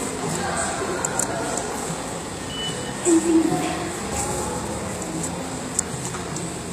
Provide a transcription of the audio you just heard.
(no speech)